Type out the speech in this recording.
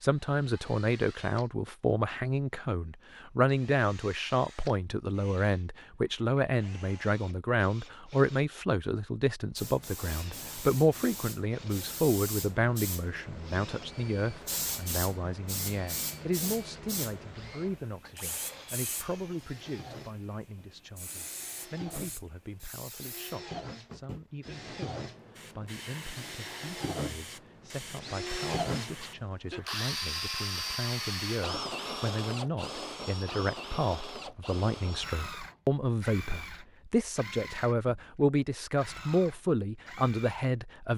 Sometimes a tornado cloud will form a hanging cone, running down to a sharp point at the lower end, which lower end may drag on the ground, or it may float a little distance above the ground, but more frequently it moves forward with a bounding motion, now touching the earth and now rising in the air. It is more stimulating to breathe than oxygen, and is probably produced by lightning discharges. Many people have been powerfully shocked, some even killed, by the impact of ether waves set up by powerful discharges of lightning between the clouds and the earth when they were not in the direct path of the lightning stroke. Form of vapour. This subject, however, will be discussed more fully under the head of